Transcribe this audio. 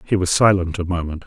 He was silent a moment.